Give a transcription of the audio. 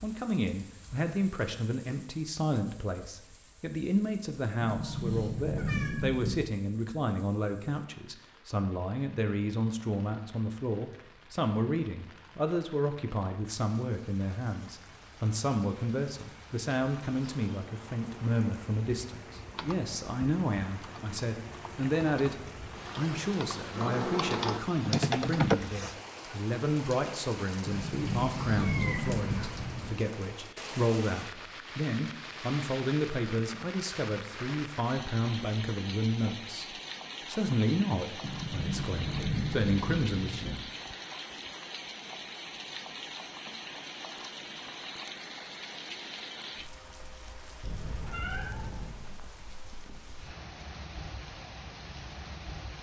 On coming in, I had the impression of an empty, silent place, yet the inmates of the house were all there. They were sitting and reclining on low couches, some lying at their ease on straw mats on the floor, some were reading, others were occupied with some work in their hands, and some were conversing, the sound coming to me like a faint murmur from a distance. "Yes, I know I am," I said, and then added, "I'm sure, sir, I appreciate your kindness in bringing me here." 11 bright sovereigns and 3 half-crowns or florins, I forget which, rolled out. Then, unfolding the papers, I discovered 3 £5 Bank of England notes. "Certainly not," I exclaimed, turning crimson with shame.